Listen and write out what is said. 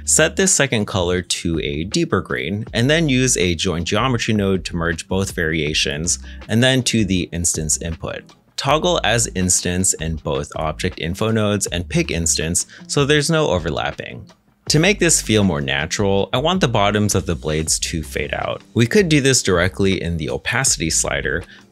Set this second color to a deeper green, and then use a join geometry node to merge both variations, and then to the instance input. Toggle as instance in both object info nodes and pick instance so there's no overlapping. To make this feel more natural, I want the bottoms of the blades to fade out. We could do this directly in the opacity slider,